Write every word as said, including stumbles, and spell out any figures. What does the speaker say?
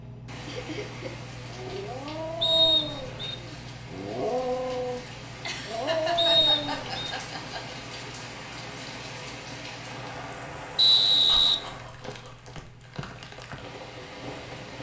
(no speech)